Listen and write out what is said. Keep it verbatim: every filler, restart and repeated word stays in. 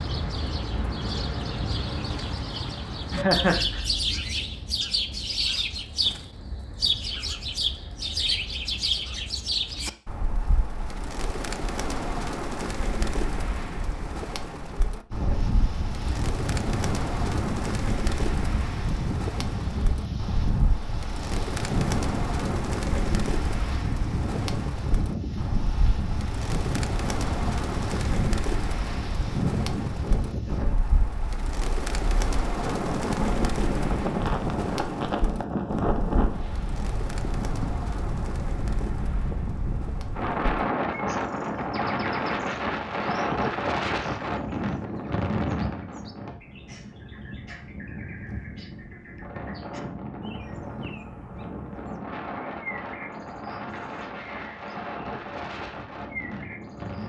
(no speech)